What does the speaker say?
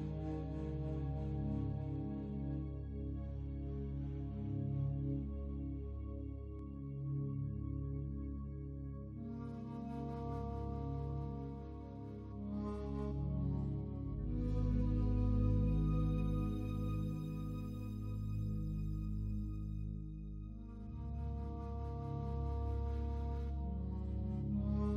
(no speech)